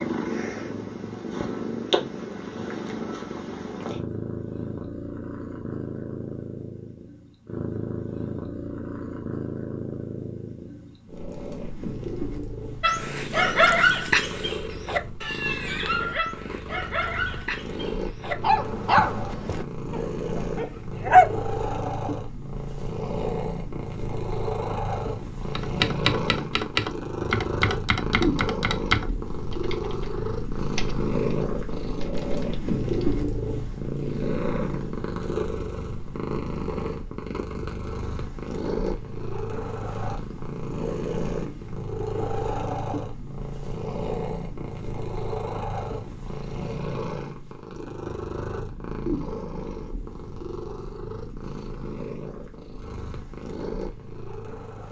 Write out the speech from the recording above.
(no speech)